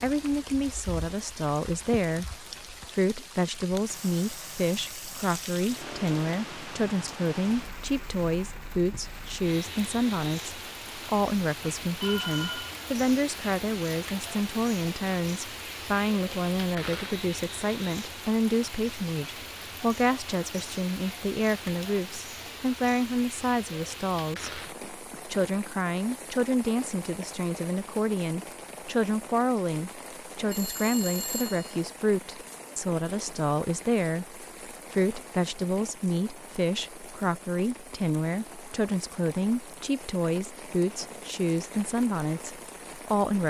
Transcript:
Everything that can be sold at the stall is there. Fruit, vegetables, meat, fish, crockery, tinware, children's clothing, cheap toys, boots, shoes, and sunbonnets, all in reckless confusion. The vendors crowd their wares in stentorian tones, vying with one another to produce excitement and induce patronage, while gas jets are streaming into the air from the roofs and flaring from the sides of the stalls. Children crying, children dancing to the strains of an accordion, children quarreling, children scrambling for the refuse fruit sold at a stall is there. Fruit, vegetables, meat, fish, crockery, tinware, children's clothing, cheap toys, boots, shoes, and sunbonnets, all in